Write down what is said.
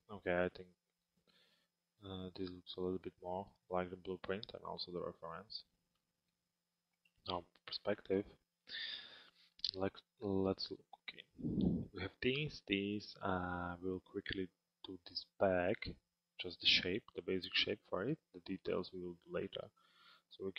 Okay, I think this looks a little bit more like the blueprint and also the reference. Now perspective. Let's look. Okay, we have these. We'll quickly do this back, just the shape, the basic shape for it. The details we will do later. So we